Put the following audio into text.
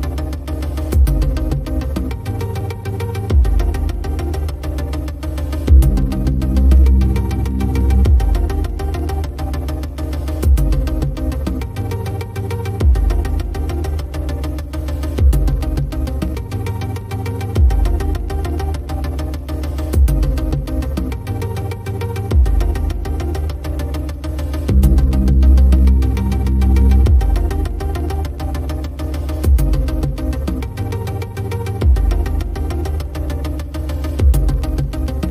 (no speech)